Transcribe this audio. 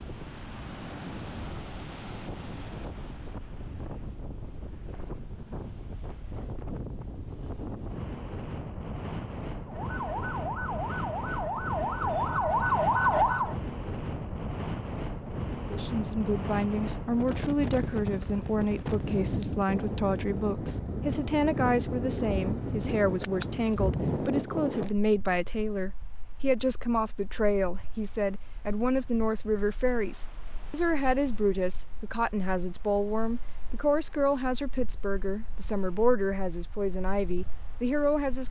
Cushions and good bindings are more truly decorative than ornate bookcases lined with tawdry books. His satanic eyes were the same, his hair was worse tangled, but his clothes had been made by a tailor. He had just come off the trail, he said, at one of the North River ferries. Caesar had his Brutus, the cotton has its bollworm, the chorus girl has her Pittsburgher, the summer boarder has his poison ivy, the hero has his